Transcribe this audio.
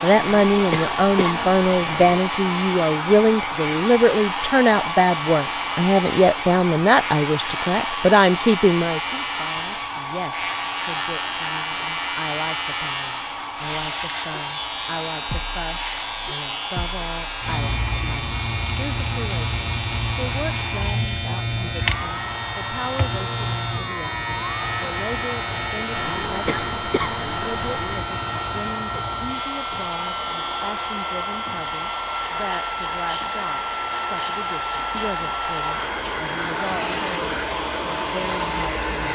For that money and your own infernal vanity, you are willing to deliberately turn out bad work. I haven't yet found the nut I wish to crack, but I'm keeping my teeth on. Yes, said Dick. I like the power. I like the fun. I like the fuss. And above all, I like the money. Here's the relation. For work done without conviction, for power wasted on city effort, for labor expended on legacy, for deliberate purpose of winning the easy applause of fashion-driven puzzles, that's his last shot. Such a addiction. He wasn't kidding, but he was also very much